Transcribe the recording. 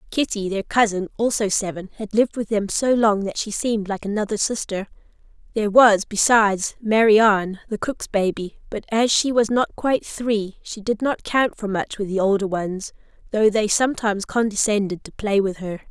Kitty, their cousin, also 7, had lived with them so long that she seemed like another sister. There was, besides, Marianne, the cook's baby, but as she was not quite 3, she did not count for much with the older ones, though they sometimes condescended to play with her.